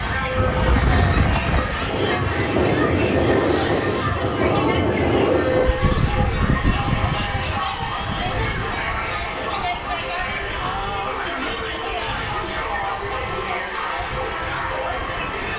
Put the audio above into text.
(no speech)